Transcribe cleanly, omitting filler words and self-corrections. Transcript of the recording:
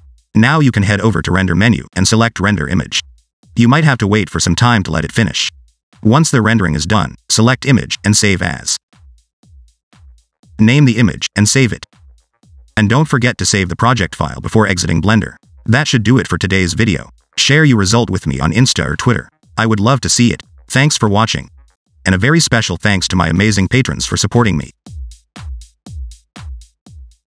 Now you can head over to Render menu and select Render Image. You might have to wait for some time to let it finish. Once the rendering is done, select Image and Save As. Name the image and save it. And don't forget to save the project file before exiting Blender. That should do it for today's video. Share your result with me on Insta or Twitter. I would love to see it. Thanks for watching. And a very special thanks to my amazing patrons for supporting me.